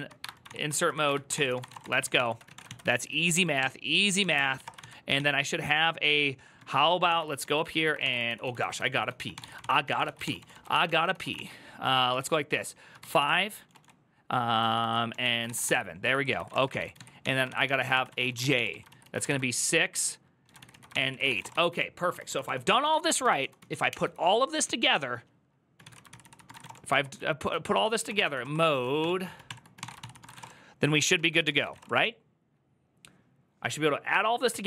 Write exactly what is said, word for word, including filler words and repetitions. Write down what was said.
insert mode two. Let's go. That's easy math, easy math. And then I should have a, how about, let's go up here and, oh gosh, I gotta pee. I gotta pee. I gotta pee. Uh, let's go like this. Five um, and seven. There we go. Okay. And then I gotta have a J. That's gonna be six and eight. Okay, perfect. So if I've done all this right, if I put all of this together, if I've uh, put, put all this together in mode, then we should be good to go, right? I should be able to add all this together.